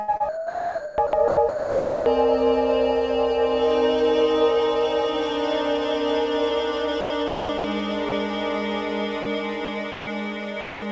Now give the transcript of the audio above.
(no speech)